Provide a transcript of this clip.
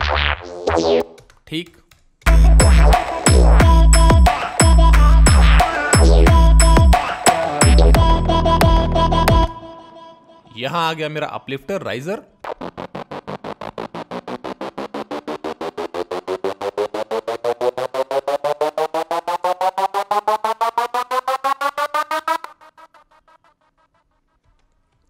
ठीक। यहां आ गया मेरा अपलिफ्टर राइजर।